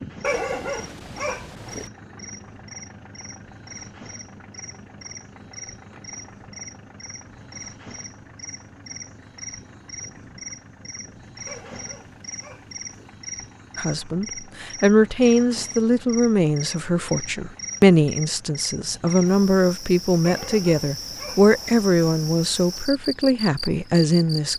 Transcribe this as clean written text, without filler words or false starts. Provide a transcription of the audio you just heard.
Husband, and retains the little remains of her fortune. Many instances of a number of people met together where everyone was so perfectly happy as in this